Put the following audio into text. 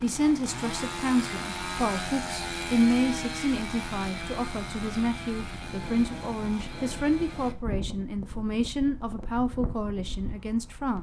He sent his trusted counselor, Karl Fuchs, in May 1685 to offer to his nephew, the Prince of Orange, his friendly cooperation in the formation of a powerful coalition against France.